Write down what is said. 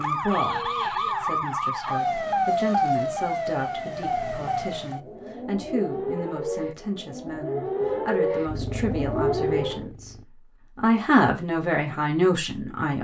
"What?" said Mr. Swift, the gentleman self-dubbed the deep politician, and who, in the most sententious manner, uttered the most trivial observations. "I have no very high notion, I